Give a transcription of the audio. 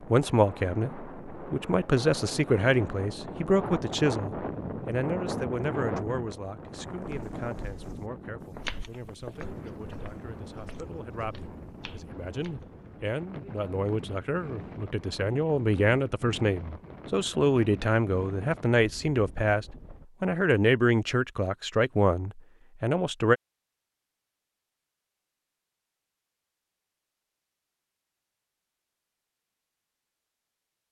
One small cabinet, which might possess a secret hiding place, he broke with a chisel, and I noticed that whenever a drawer was locked, scrutiny of the contents was more careful. Looking for something, the witch doctor at this hospital had robbed him, as he imagined, and, not knowing which doctor, looked at this annual and began at the first name. So slowly did time go that half the night seemed to have passed when I heard a neighboring church clock strike 1, and almost directly